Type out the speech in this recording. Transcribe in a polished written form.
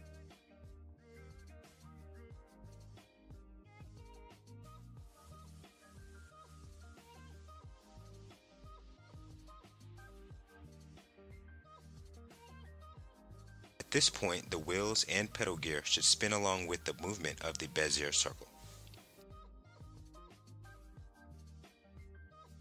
At this point, the wheels and pedal gear should spin along with the movement of the Bezier circle.